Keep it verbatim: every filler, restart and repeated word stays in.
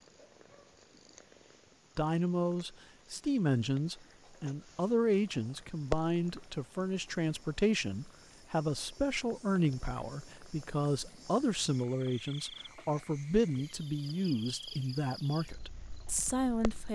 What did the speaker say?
Dynamos, steam engines, and other agents combined to furnish transportation have a special earning power because other similar agents are forbidden to be used in that market. Silent